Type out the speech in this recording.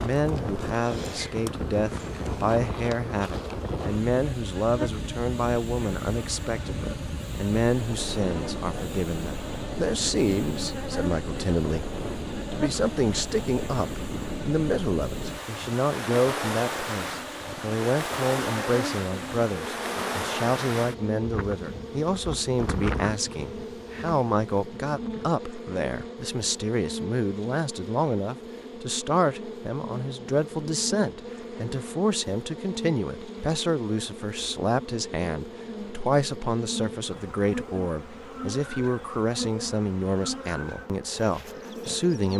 Men who have escaped death by a hair have it, and men whose love is returned by a woman unexpectedly, and men whose sins are forgiven them. There seems, said Michael timidly, to be something sticking up in the middle of it. We should not go from that place. So we went home embracing like brothers, and shouting like men the river. He also seemed to be asking how Michael got up there. This mysterious mood lasted long enough to start him on his dreadful descent, and to force him to continue it. Professor Lucifer slapped his hand twice upon the surface of the great orb, as if he were caressing some enormous animal itself, soothing him